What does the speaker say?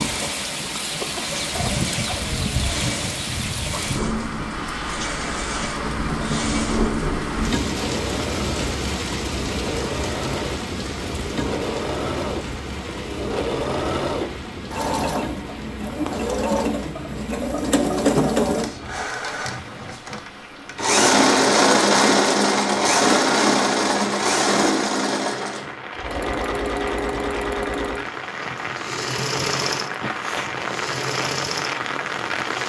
(no speech)